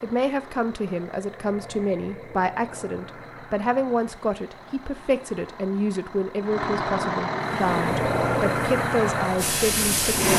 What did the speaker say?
It may have come to him, as it comes to many, by accident, but having once got it, he perfected it and used it whenever it was possible, found, but kept those eyes steadily fixed